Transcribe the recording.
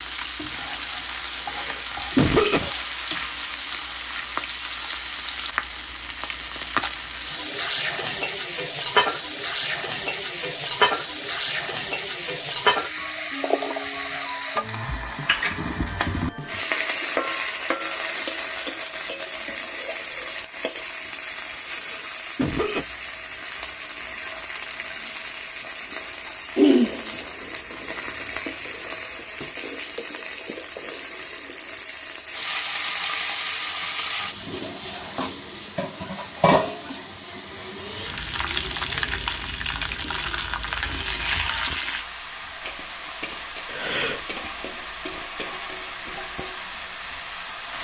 (no speech)